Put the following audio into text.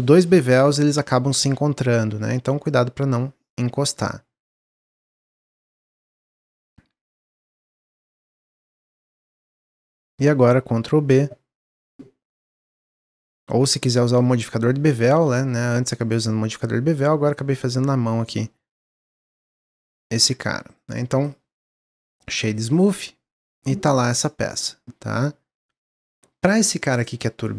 dois bevels eles acabam se encontrando, né? Então cuidado para não encostar. E agora Ctrl B. Ou se quiser usar o modificador de bevel, né? Antes acabei usando o modificador de bevel, agora acabei fazendo na mão aqui esse cara, né? Então, Shade Smooth e tá lá essa peça, tá? Para esse cara aqui que é Turbo